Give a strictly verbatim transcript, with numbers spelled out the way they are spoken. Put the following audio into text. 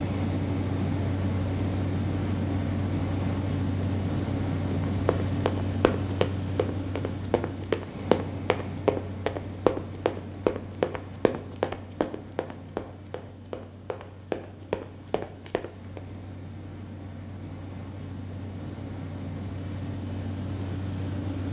(no speech)